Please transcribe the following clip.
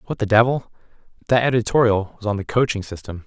What the devil? That editorial was on the coaching system.